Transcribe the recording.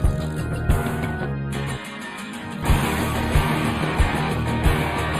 (no speech)